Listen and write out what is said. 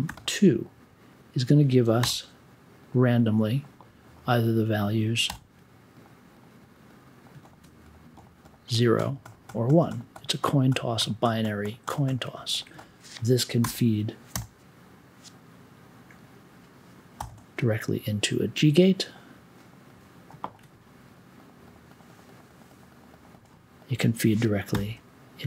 2 is going to give us randomly either the values 0 or 1. It's a coin toss, a binary coin toss. This can feed directly into a G-gate. It can feed directly